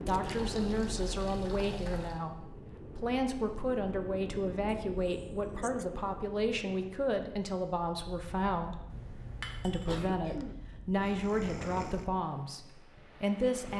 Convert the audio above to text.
Doctors and nurses are on the way here now. Plans were put underway to evacuate what part of the population we could until the bombs were found. And to prevent it, Nijord had dropped the bombs. And this